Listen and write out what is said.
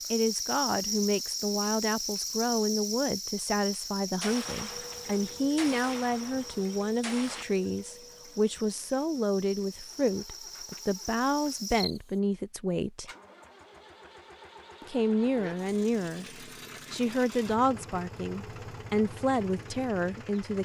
It is God who makes the wild apples grow in the wood to satisfy the hungry. And he now led her to one of these trees, which was so loaded with fruit that the boughs bent beneath its weight. Came nearer and nearer. She heard the dogs barking, and fled with terror into the